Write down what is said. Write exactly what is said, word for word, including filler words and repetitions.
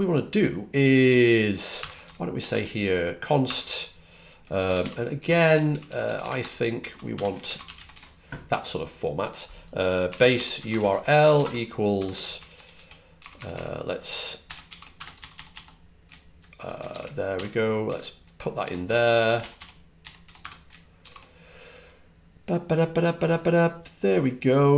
What we want to do is, why don't we say here, const, um, and again, uh, I think we want that sort of format. Uh, base U R L equals, uh, let's, uh, there we go, let's put that in there. There we go.